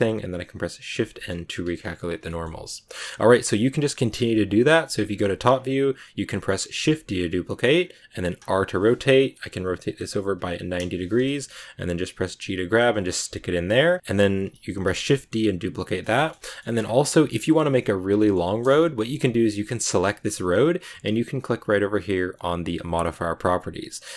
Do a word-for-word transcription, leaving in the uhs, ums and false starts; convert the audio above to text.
thing, and then I can press Shift N to recalculate the normals. All right, so you can just continue to do that. So if you go to top view, you can press Shift D to duplicate, and then R to rotate. I can rotate this over by ninety degrees, and then just press G to grab and just stick it in there. And then you can press Shift D and duplicate that. And then also, if you want to make a really long road, what you can do is you can select this road and you can click right over here on the modifier properties.